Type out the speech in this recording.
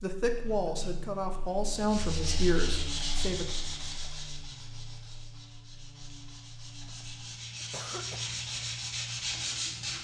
The thick walls had cut off all sound from his ears, save a...